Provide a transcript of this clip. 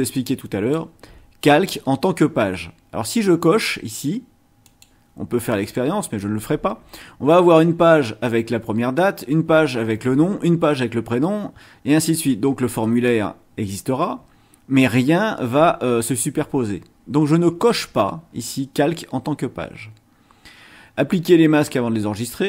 expliqué tout à l'heure, calque en tant que page. Alors si je coche ici, on peut faire l'expérience, mais je ne le ferai pas. On va avoir une page avec la première date, une page avec le nom, une page avec le prénom, et ainsi de suite. Donc le formulaire existera, mais rien va se superposer. Donc je ne coche pas ici calque en tant que page. Appliquer les masques avant de les enregistrer.